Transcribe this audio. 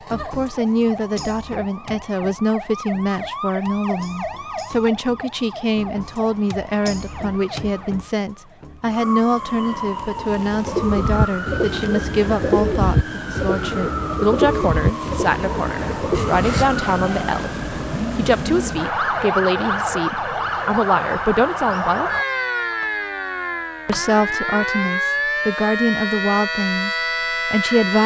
Of course I knew that the daughter of an Eta was no fitting match for a nobleman, so when Chokichi came and told me the errand upon which he had been sent, I had no alternative but to announce to my daughter that she must give up all thought of his lordship. Little Jack Horner sat in a corner, riding downtown on the L. He jumped to his feet, gave a lady his seat. I'm a liar, but don't it sound wild? Herself to Artemis, the guardian of the wild things, and she advised